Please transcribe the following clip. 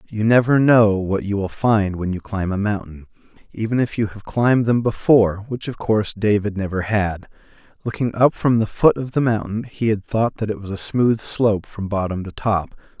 You never know what you will find when you climb a mountain, even if you have climbed them before, which of course David never had. Looking up from the foot of the mountain, he had thought that it was a smooth slope from bottom to top,